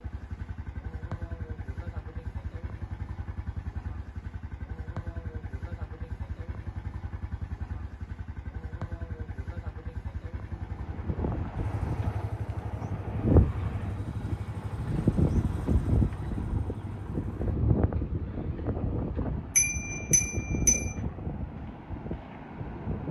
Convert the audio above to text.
(no speech)